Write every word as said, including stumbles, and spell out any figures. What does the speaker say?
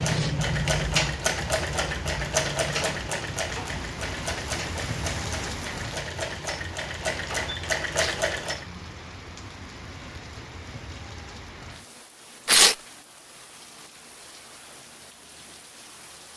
(no speech)